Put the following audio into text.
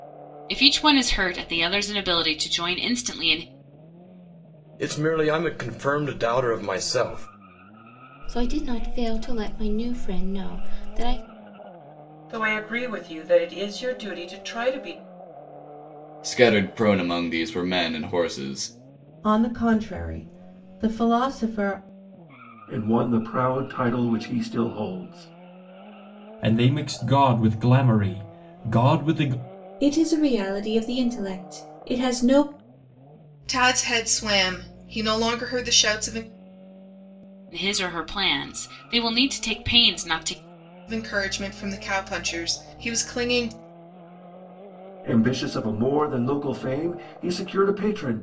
If each one is hurt at the other's inability to join instantly in... It's merely I'm a confirmed doubter of myself. So I did not fail to let my new friend know that Though I agree with you that it is your duty to try to be... Scattered prone among these were men and horses. On the contrary, the philosopher... and won the proud title which he still holds. And they mixed God with glamoury, God with the... It is a reality of the intellect. It has no... Todd's head swam. He no longer heard the shouts of... his or her plans. They will need to take pains not to... encouragement from the cowpunchers. He was clinging... Ambitious of a more than local fame, he secured a patron.